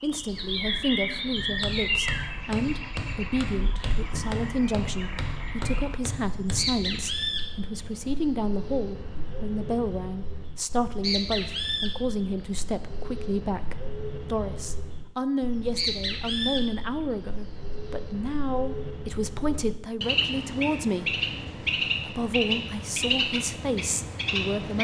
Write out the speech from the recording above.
Instantly her finger flew to her lips, and, obedient to its silent injunction, he took up his hat in silence, and was proceeding down the hall when the bell rang, startling them both and causing him to step quickly back. Doris, unknown yesterday, unknown an hour ago, but now it was pointed directly towards me. Above all, I saw his face, be worth a